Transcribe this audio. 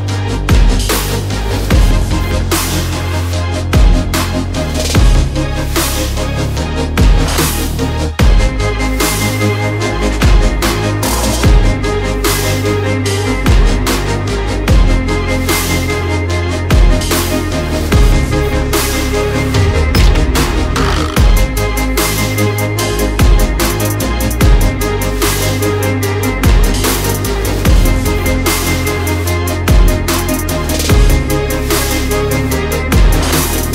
(no speech)